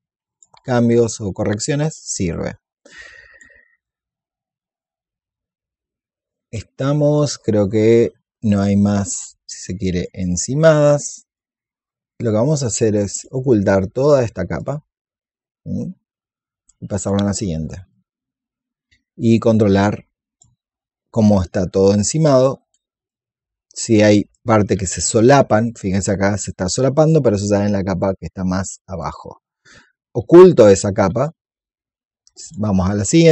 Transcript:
cambios o correcciones, sirve. Estamos, creo que no hay más, si se quiere, encimadas. Lo que vamos a hacer es ocultar toda esta capa y pasarla a la siguiente. Y controlar cómo está todo encimado. Si hay partes que se solapan, fíjense acá se está solapando, pero eso está en la capa que está más abajo. Oculto esa capa. Vamos a la siguiente.